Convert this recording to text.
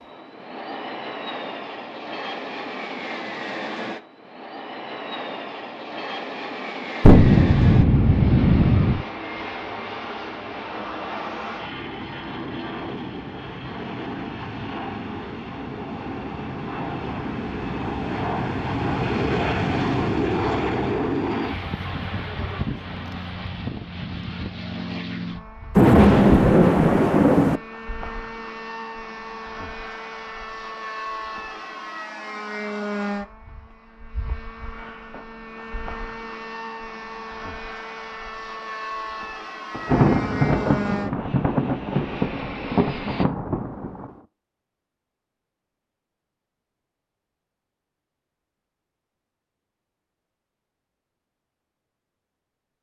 (no speech)